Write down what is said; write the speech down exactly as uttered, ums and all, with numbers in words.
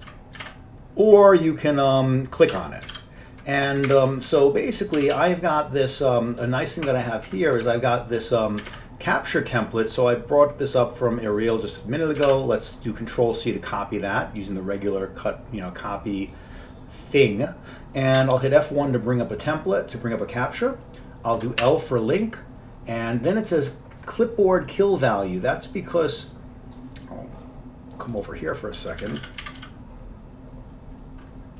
or you can um, click on it. And um, so basically I've got this, um, a nice thing that I have here is I've got this um, capture template. So I brought this up from Arial just a minute ago. Let's do Control C to copy that using the regular cut, you know, copy thing. And I'll hit F one to bring up a template, to bring up a capture. I'll do L for link. And then it says clipboard kill value. That's because, I'll come over here for a second.